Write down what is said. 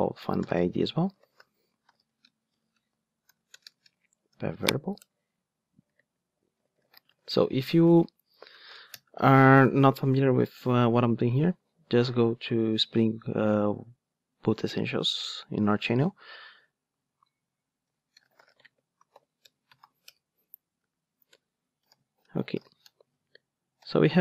I'll find by ID as well. By variable. So if you are not familiar with what I'm doing here, just go to Spring Boot Essentials in our channel. Okay, so we have